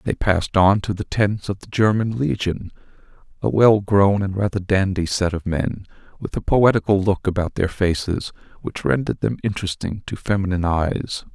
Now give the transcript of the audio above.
They passed on to the tents of the German Legion, a well-grown and rather dandy set of men, with a poetical look about their faces which rendered them interesting to feminine eyes.